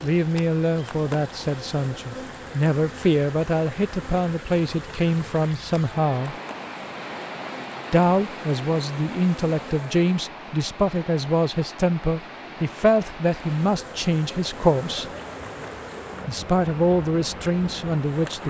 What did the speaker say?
"Leave me alone for that," said Sancho. "Never fear but I'll hit upon the place it came from somehow." Dull as was the intellect of James, despotic as was his temper, he felt that he must change his course. In spite of all the restraints under which the